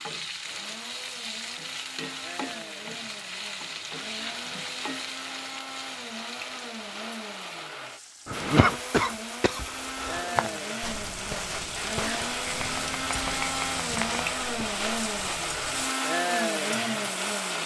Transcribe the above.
(no speech)